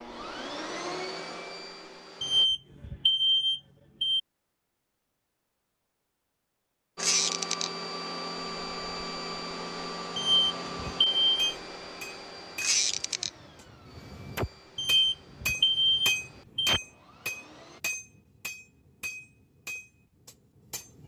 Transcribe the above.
(no speech)